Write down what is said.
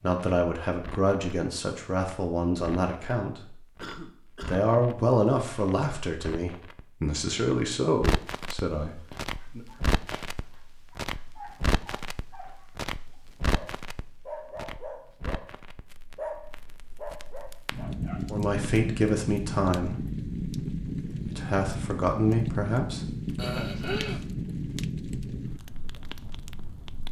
Not that I would have a grudge against such wrathful ones on that account. They are well enough for laughter to me. Necessarily so, said I. Or my fate giveth me time. It hath forgotten me, perhaps?